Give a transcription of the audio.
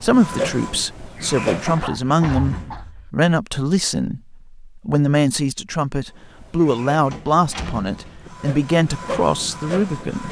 Some of the troops, several trumpeters among them, ran up to listen. When the man seized a trumpet, blew a loud blast upon it, and began to cross the Rubicon.